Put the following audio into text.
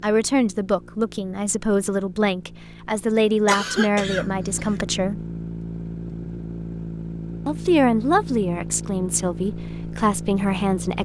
I returned the book, looking, I suppose, a little blank, as the lady laughed merrily at my discomfiture. "Lovelier and lovelier," exclaimed Sylvie, clasping her hands in